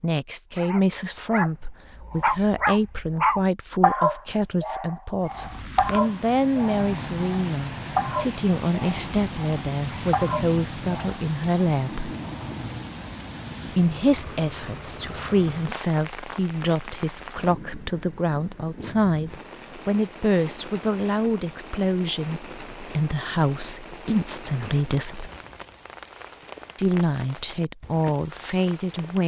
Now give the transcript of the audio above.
Next came Mrs. Frump, with her apron quite full of kettles and pots, and then Mary Farina, sitting on a step-ladder with the coal scuttle in her lap. In his efforts to free himself he dropped his clock to the ground outside, when it burst with a loud explosion, and the house instantly disappeared. Delight had all faded away.